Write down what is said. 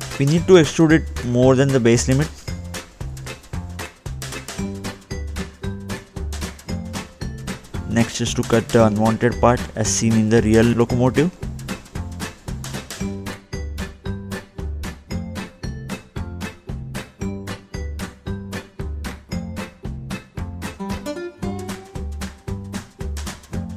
we need to extrude it more than the base limit. Next is to cut the unwanted part as seen in the real locomotive.